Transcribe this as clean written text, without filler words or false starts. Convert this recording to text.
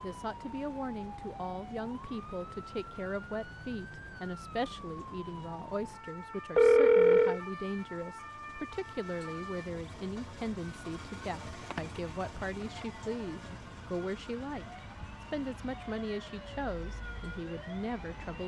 This ought to be a warning to all young people to take care of wet feet, and especially eating raw oysters, which are certainly highly dangerous, particularly where there is any tendency to gout. I give what parties she pleased, go where she liked, spend as much money as she chose, and he would never trouble